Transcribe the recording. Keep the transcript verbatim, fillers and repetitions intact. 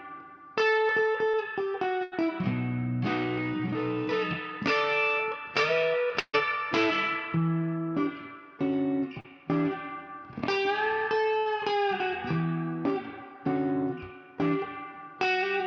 (no speech)